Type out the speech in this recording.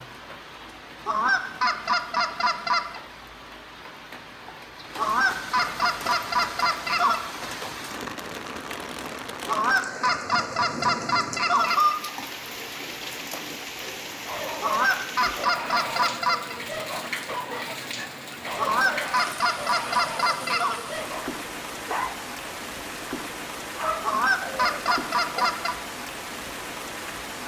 (no speech)